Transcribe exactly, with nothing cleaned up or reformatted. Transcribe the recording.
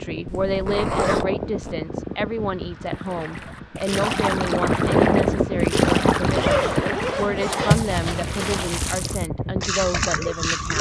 country, where they live at a great distance, everyone eats at home, and no family wants any necessary sort of provisions, for it is from them that provisions are sent unto those that live in the town.